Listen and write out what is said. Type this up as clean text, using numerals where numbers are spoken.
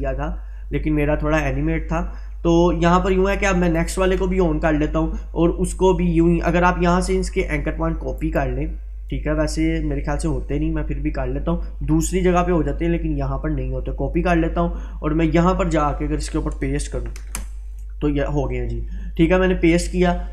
किया था, लेकिन मेरा थोड़ा एनिमेट था। तो यहाँ पर यूँ है कि अब मैं नेक्स्ट वाले को भी ऑन कर लेता हूँ और उसको भी यूँ ही, अगर आप यहाँ से इसके एंकर पॉइंट कॉपी कर लें, ठीक है, वैसे मेरे ख्याल से होते नहीं, मैं फिर भी कर लेता हूँ, दूसरी जगह पे हो जाते हैं लेकिन यहाँ पर नहीं होते। कॉपी कर लेता हूँ और मैं यहाँ पर जाके अगर इसके ऊपर पेस्ट करूँ तो यह हो गया जी, ठीक है, मैंने पेस्ट किया।